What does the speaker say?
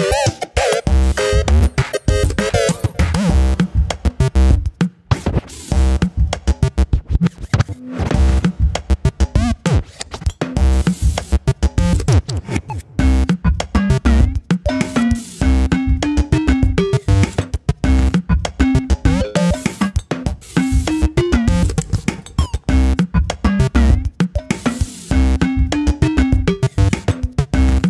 (no speech)